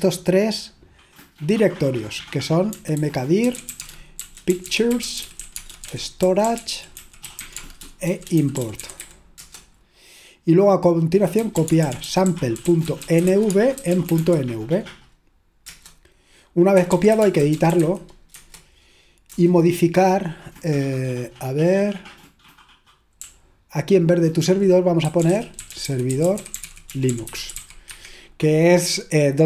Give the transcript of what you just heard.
estos tres directorios, que son mkdir, pictures, storage e import. Y luego a continuación copiar sample.nv en .nv. Una vez copiado hay que editarlo y modificar, a ver, aquí en vez de tu servidor vamos a poner servidor Linux, que es